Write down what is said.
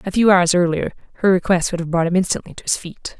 A few hours earlier, her request would have brought him instantly to his feet.